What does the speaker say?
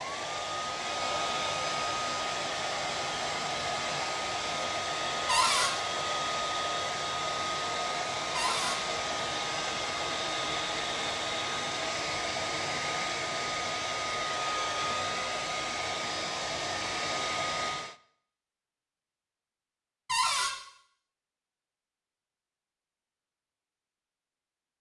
(no speech)